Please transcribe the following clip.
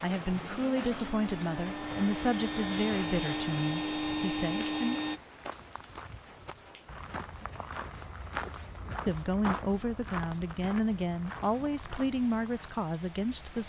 "I have been cruelly disappointed, Mother, and the subject is very bitter to me," she said, of going over the ground again and again, always pleading Margaret's cause against the